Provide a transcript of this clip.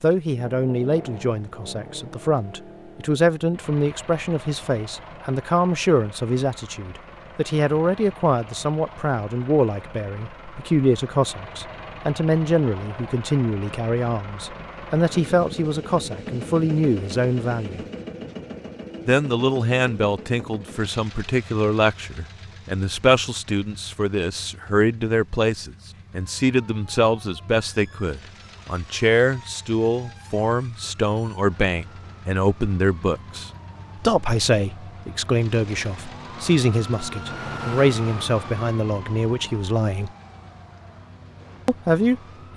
Though he had only lately joined the Cossacks at the front, it was evident from the expression of his face and the calm assurance of his attitude that he had already acquired the somewhat proud and warlike bearing peculiar to Cossacks, and to men generally who continually carry arms, and that he felt he was a Cossack and fully knew his own value. Then the little handbell tinkled for some particular lecture, and the special students for this hurried to their places and seated themselves as best they could, on chair, stool, form, stone, or bank, and opened their books. "Stop, I say!" exclaimed Dergishov, seizing his musket and raising himself behind the log near which he was lying. "Have you?"